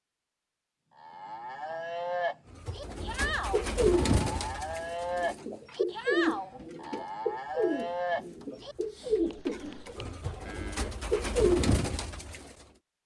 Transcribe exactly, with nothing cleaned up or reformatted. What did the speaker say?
(no speech)